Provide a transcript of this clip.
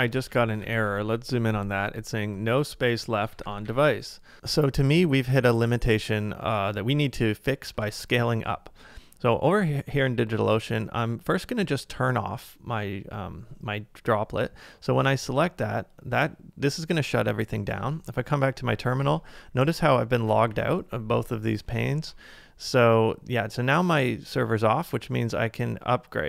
I just got an error. Let's zoom in on that. It's saying no space left on device. So to me, we've hit a limitation that we need to fix by scaling up. So over here in DigitalOcean, I'm first going to just turn off my my droplet. So when I select that, this is going to shut everything down. If I come back to my terminal, notice how I've been logged out of both of these panes. So yeah, so now my server's off, which means I can upgrade.